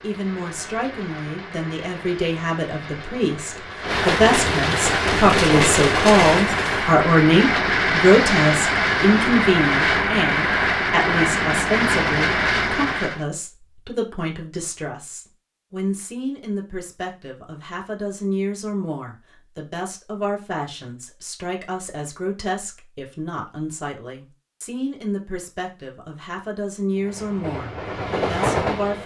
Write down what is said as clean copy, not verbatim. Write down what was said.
Even more strikingly than the everyday habit of the priest, the vestments, properly so called, are ornate, grotesque, inconvenient, and, at least ostensibly, comfortless to the point of distress. When seen in the perspective of half a dozen years or more, the best of our fashions strike us as grotesque, if not unsightly. Seen in the perspective of half a dozen years or more, the best of our